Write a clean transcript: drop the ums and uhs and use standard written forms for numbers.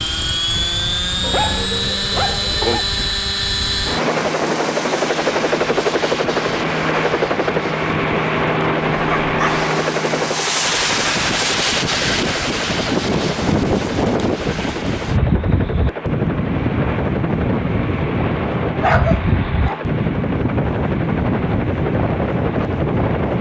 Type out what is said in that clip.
(no speech)